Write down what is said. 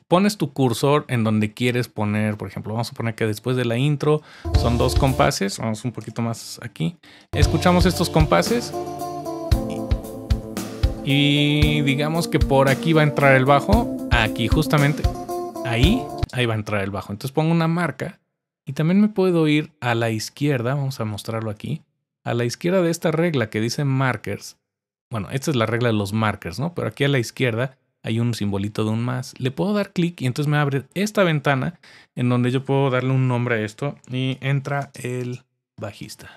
pones tu cursor en donde quieres poner, por ejemplo, vamos a poner que después de la intro son 2 compases, vamos un poquito más aquí, escuchamos estos compases y digamos que por aquí va a entrar el bajo, aquí justamente, ahí va a entrar el bajo. Entonces pongo una marca y también me puedo ir a la izquierda, vamos a mostrarlo aquí, a la izquierda de esta regla que dice markers. Bueno, esta es la regla de los markers, ¿no? Pero aquí a la izquierda hay un simbolito de un más. Le puedo dar clic y entonces me abre esta ventana en donde yo puedo darle un nombre a esto y entra el bajista.